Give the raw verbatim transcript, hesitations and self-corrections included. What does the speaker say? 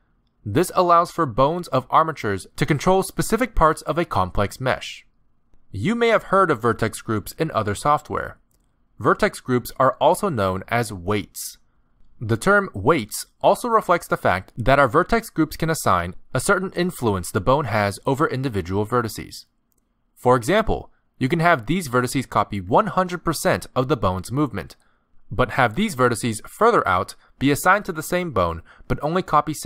This allows for bones of armatures to control specific parts of a complex mesh. You may have heard of vertex groups in other software. Vertex groups are also known as weights. The term weights also reflects the fact that our vertex groups can assign a certain influence the bone has over individual vertices. For example, you can have these vertices copy one hundred percent of the bone's movement, but have these vertices further out be assigned to the same bone but only copy